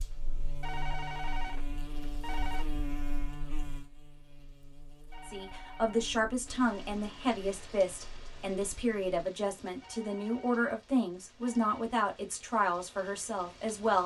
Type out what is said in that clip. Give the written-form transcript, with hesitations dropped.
Of the sharpest tongue and the heaviest fist, and this period of adjustment to the new order of things was not without its trials for herself as well